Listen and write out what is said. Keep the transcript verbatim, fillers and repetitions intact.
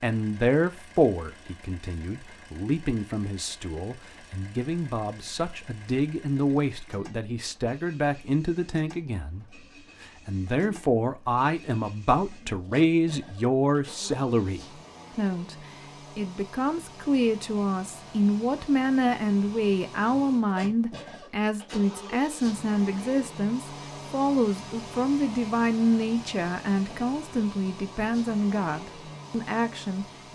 And therefore, he continued, leaping from his stool, and giving Bob such a dig in the waistcoat that he staggered back into the tank again, and therefore I am about to raise your salary. Note, it becomes clear to us in what manner and way our mind, as to its essence and existence, follows from the divine nature and constantly depends on God. In action,